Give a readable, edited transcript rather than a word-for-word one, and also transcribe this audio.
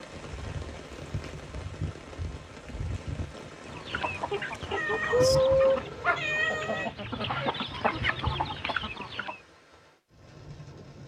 (no speech)